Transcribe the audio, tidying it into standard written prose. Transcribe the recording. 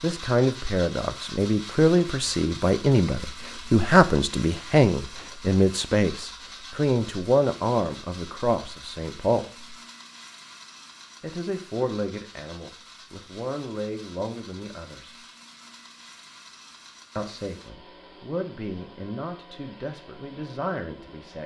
This kind of paradox may be clearly perceived by anybody who happens to be hanging in mid-space, clinging to one arm of the cross of St. Paul. It is a four-legged animal, with one leg longer than the others. Out safely would be in not too desperately desiring to be saved.